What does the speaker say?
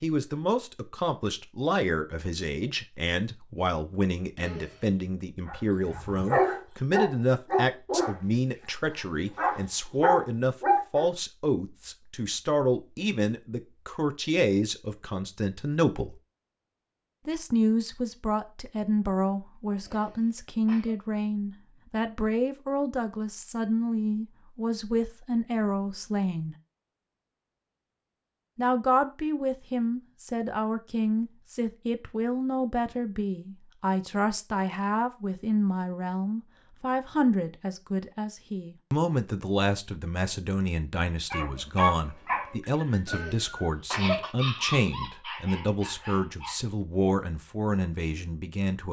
He was the most accomplished liar of his age, and, while winning and defending the imperial throne, committed enough acts of mean treachery and swore enough false oaths to startle even the courtiers of Constantinople. This news was brought to Edinburgh, where Scotland's king did reign, that brave Earl Douglas suddenly was with an arrow slain. "Now God be with him," said our king, "sith it will no better be. I trust I have within my realm 500 as good as he." The moment that the last of the Macedonian dynasty was gone, the elements of discord seemed unchained, and the double scourge of civil war and foreign invasion began to